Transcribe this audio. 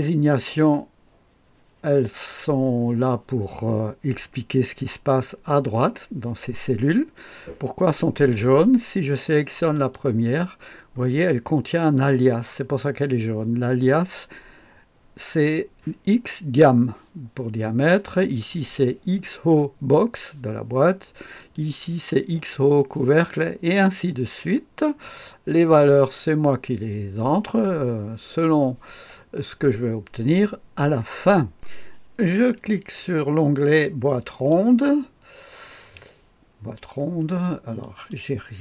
désignations, elles sont là pour expliquer ce qui se passe à droite dans ces cellules. Pourquoi sont-elles jaunes? Si je sélectionne la première, vous voyez, elle contient un alias, c'est pour ça qu'elle est jaune. L'alias, c'est X-diam pour diamètre, ici c'est XO box de la boîte, ici c'est XO couvercle, et ainsi de suite. Les valeurs, c'est moi qui les entre, selon ce que je vais obtenir à la fin. Je clique sur l'onglet boîte ronde. Alors j'ai